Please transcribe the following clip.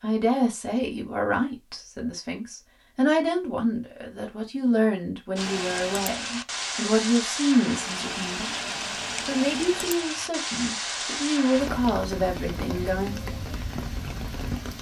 "I dare say you are right," said the Sphinx, "and I don't wonder that what you learned when you were away, and what you have seen since you came back, have made you feel certain that you were the cause of everything going."